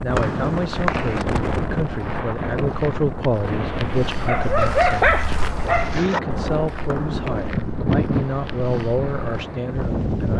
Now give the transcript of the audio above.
Now I found myself living in a country where the agricultural qualities of which I could not sell. We could sell produce higher, might we not well lower our standard of